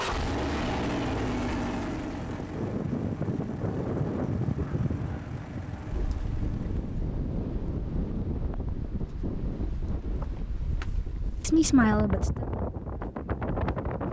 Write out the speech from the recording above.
Makes me smile but still